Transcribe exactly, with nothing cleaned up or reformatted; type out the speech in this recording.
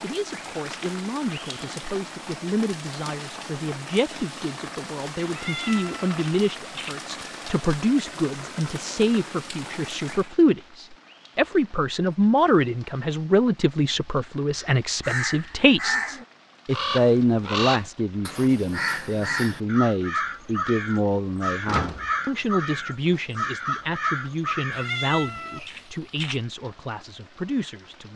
It is, of course, illogical to suppose that with limited desires for the objective goods of the world, there would continue undiminished efforts to produce goods and to save for future superfluities. Every person of moderate income has relatively superfluous and expensive tastes. If they nevertheless give you freedom, they are simply made who give more than they have. Functional distribution is the attribution of value to agents or classes of producers, to